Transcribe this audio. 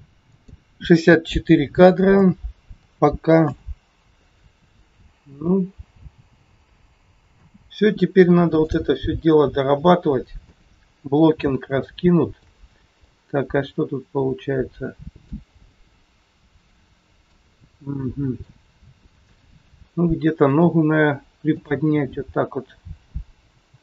64 кадра пока. Ну, все, теперь надо вот это все дело дорабатывать. Блокинг раскинут. Так, а что тут получается? Угу. Ну, где-то ногу надо приподнять вот так вот.